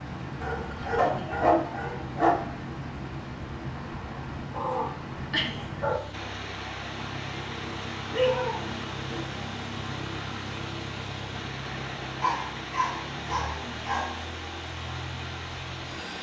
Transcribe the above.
(no speech)